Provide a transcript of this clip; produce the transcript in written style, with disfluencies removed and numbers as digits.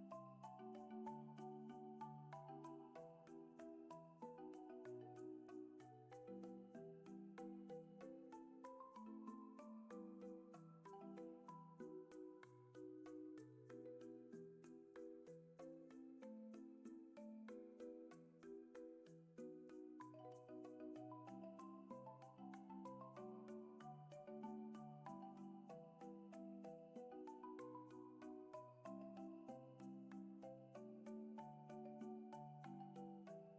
(no speech)